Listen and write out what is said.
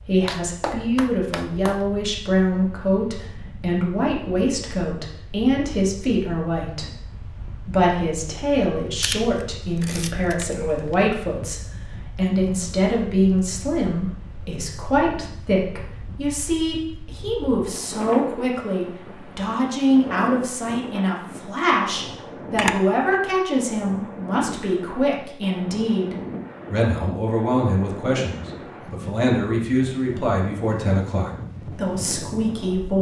He has a beautiful yellowish brown coat and white waistcoat, and his feet are white. But his tail is short in comparison with Whitefoot's, and instead of being slim, is quite thick. You see, he moves so quickly, dodging out of sight in a flash, that whoever catches him must be quick indeed. Redhelm overwhelmed him with questions, but Philander refused to reply before 10 o'clock. Those squeaky